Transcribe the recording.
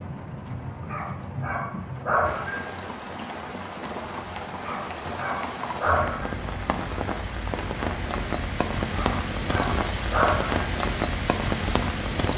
(no speech)